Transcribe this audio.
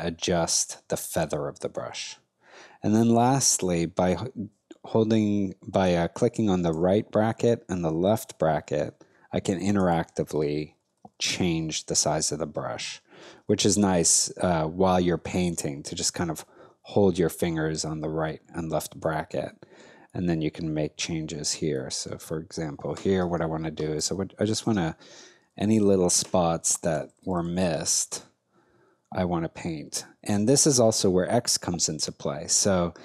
adjust the feather of the brush. And then lastly, by clicking on the right bracket and the left bracket, I can interactively change the size of the brush, which is nice while you're painting, to just kind of hold your fingers on the right and left bracket, and then you can make changes here. So for example, here what I want to do is I just want to, any little spots that were missed, I want to paint. And this is also where X comes into play. So